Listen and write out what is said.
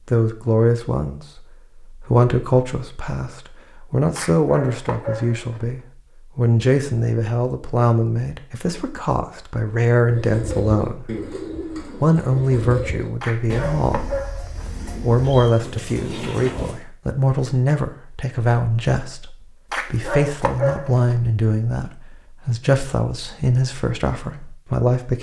Those glorious ones who unto cultures passed were not so wonderstruck as you shall be, when Jason they beheld the ploughman made. If this were caused by rare and dense alone, one only virtue would there be at all, or more or less diffused or equally. Let mortals never take a vow in jest. Be faithful, not blind in doing that, as Jephthah was in his first offering. My life became